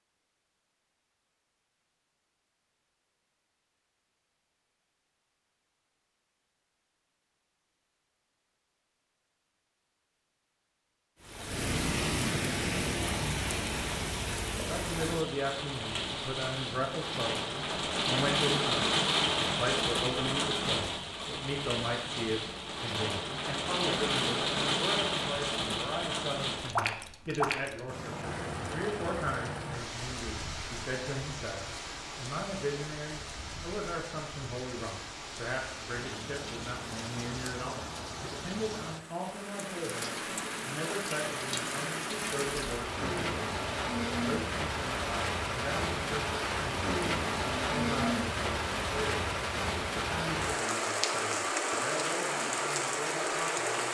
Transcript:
Middle of the afternoon, he put on his ruffled coat and went to his house. The lights were opening to play, that Miko might see it and go. And follow the it is at your church. 3 or 4 times he said to himself, "Am I a visionary, or was our assumption wholly wrong? Perhaps Brigid's ship was not near at all. It depended on alternate ability. I never expected to be consciously further work.